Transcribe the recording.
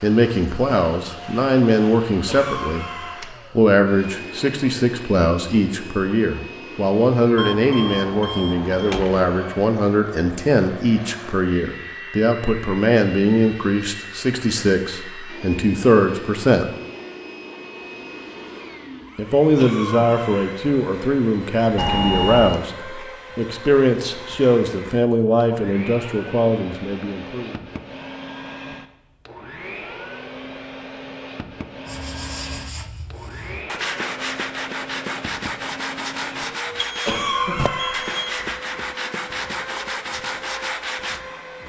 In making plows, 9 men working separately will average 66 plows each per year, while 180 men working together will average 110 each per year, the output per man being increased 66 2/3%. If only the desire for a 2- or 3-room cabin can be aroused, experience shows that family life and industrial qualities may be improved.